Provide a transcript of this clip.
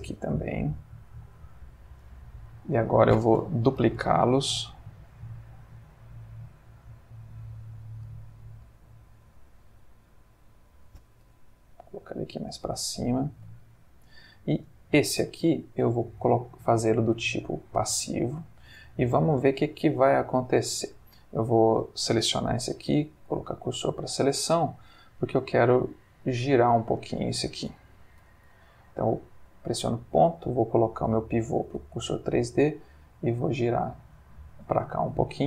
Aqui também. E agora eu vou duplicá-los. Colocar ele aqui mais para cima. E esse aqui eu vou fazê-lo do tipo passivo. E vamos ver o que vai acontecer. Eu vou selecionar esse aqui, colocar cursor para seleção, porque eu quero girar um pouquinho isso aqui. Então eu pressiono ponto, vou colocar o meu pivô para o cursor 3D e vou girar para cá um pouquinho.